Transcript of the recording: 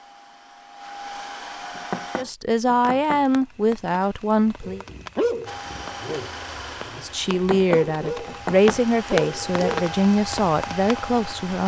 Just as I am, without one plea. She leered at it, raising her face so that Virginia saw it very close to her